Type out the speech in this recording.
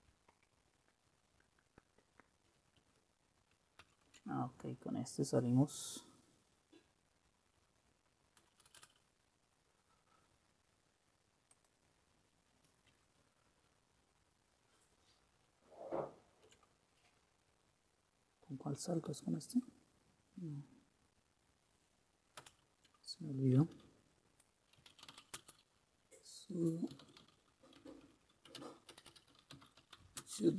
Ok, con este salimos. ¿Con cuál salgo? ¿Es con este? No. Se me olvidó. Sudo